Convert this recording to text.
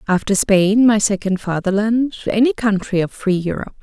After Spain, my second fatherland, any country of free Europe.